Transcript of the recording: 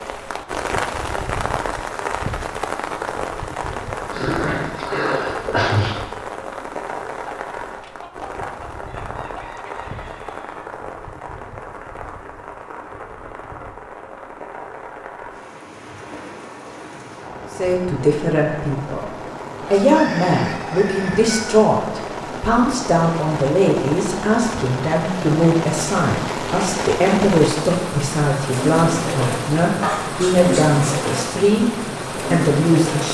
Say to different people. A young man, looking distraught, pounced down on the ladies, asking them to move aside. As the emperor stopped beside his last partner, he had danced the street and the music